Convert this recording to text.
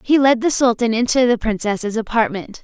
He led the Sultan into the princess's apartment.